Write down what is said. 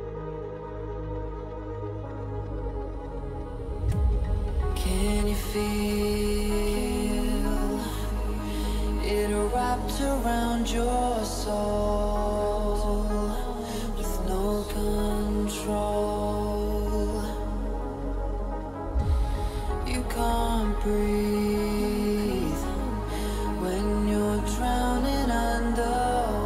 Can you feel it wrapped around your soul with no control? You can't breathe when you're drowning under